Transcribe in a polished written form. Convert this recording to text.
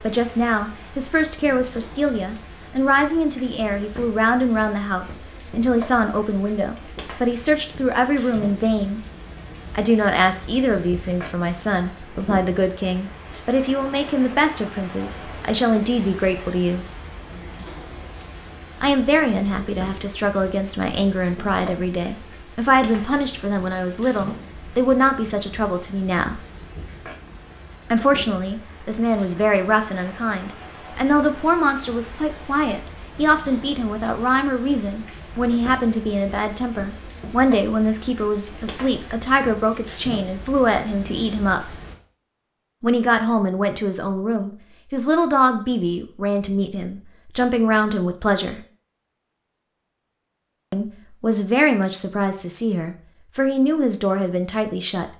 But just now, his first care was for Celia, and rising into the air, he flew round and round the house until he saw an open window. But he searched through every room in vain. "I do not ask either of these things for my son," replied the good king, "but if you will make him the best of princes, I shall indeed be grateful to you." "I am very unhappy to have to struggle against my anger and pride every day. If I had been punished for them when I was little, they would not be such a trouble to me now." Unfortunately, this man was very rough and unkind, and though the poor monster was quite quiet, he often beat him without rhyme or reason when he happened to be in a bad temper. One day, when this keeper was asleep, a tiger broke its chain and flew at him to eat him up. When he got home and went to his own room, his little dog Bibi ran to meet him, jumping round him with pleasure. He was very much surprised to see her, for he knew his door had been tightly shut,